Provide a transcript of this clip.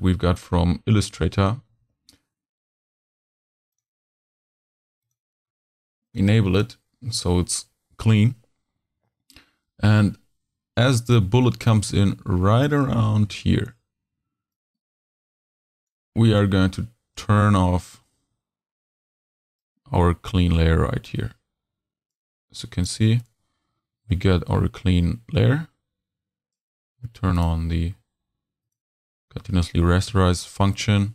we've got from Illustrator. Enable it so it's clean. And as the bullet comes in right around here, we are going to turn off our clean layer right here. As you can see, we got our clean layer. We turn on the continuously rasterize function.